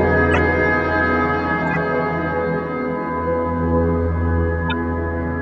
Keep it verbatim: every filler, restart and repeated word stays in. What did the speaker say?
(no speech)